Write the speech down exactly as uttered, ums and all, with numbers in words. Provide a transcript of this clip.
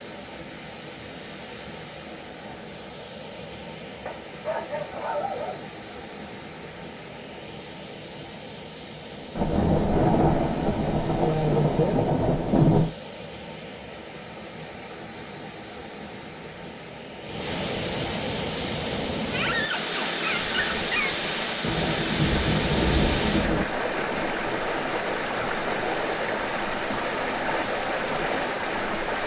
(no speech)